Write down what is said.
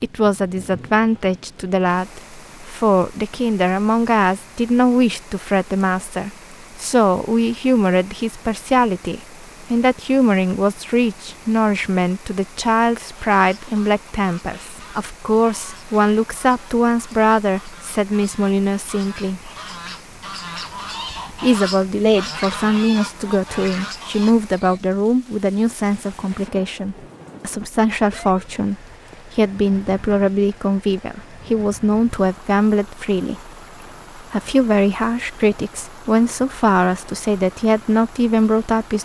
It was a disadvantage to the lad, for the kinder among us did not wish to fret the master, so we humoured his partiality, and that humouring was rich nourishment to the child's pride and black tempers. "Of course, one looks up to one's brother," said Miss Molyneux simply. Isabel delayed for some minutes to go to him. She moved about the room with a new sense of complication. A substantial fortune. He had been deplorably convivial. He was known to have gambled freely. A few very harsh critics went so far as to say that he had not even brought up his